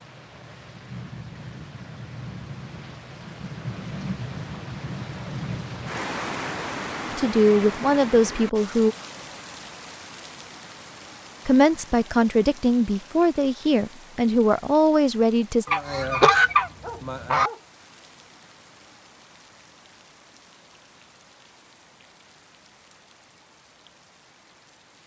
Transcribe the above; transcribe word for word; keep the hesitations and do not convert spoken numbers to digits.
To do with one of those people who commence by contradicting before they hear, and who are always ready to my, uh, my, uh...